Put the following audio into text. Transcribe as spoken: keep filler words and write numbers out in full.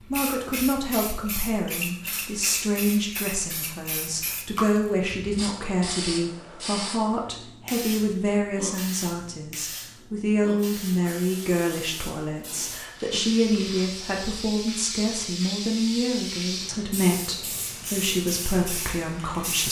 Margaret could not help comparing this strange dressing of hers to go where she did not care to be, her heart heavy with various anxieties, with the old merry girlish toilettes that she and Edith had performed scarcely more than a year ago, had met, though she was perfectly unconscious